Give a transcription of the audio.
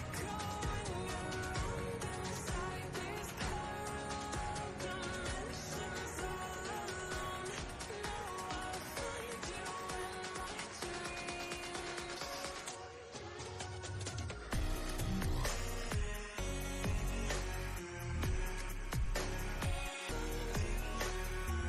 (no speech)